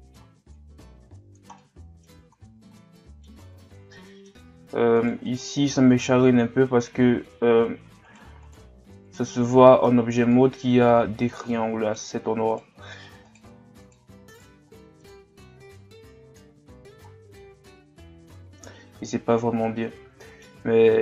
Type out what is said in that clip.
Ici ça me chagrine un peu parce que ça se voit en objet mode qu'il y a des triangles à cet endroit. Et c'est pas vraiment bien. Mais